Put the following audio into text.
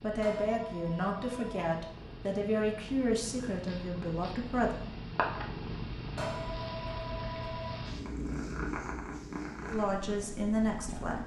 But I beg you not to forget that a very curious secret of your beloved brother. Lodges in the next flat.